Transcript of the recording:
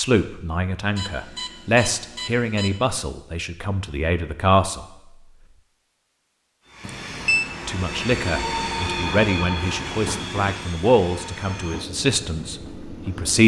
sloop lying at anchor, lest, hearing any bustle, they should come to the aid of the castle. Too much liquor, and to be ready when he should hoist the flag from the walls to come to his assistance, he proceeded